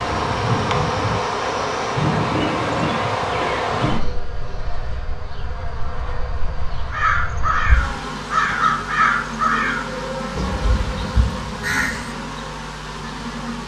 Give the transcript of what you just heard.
(no speech)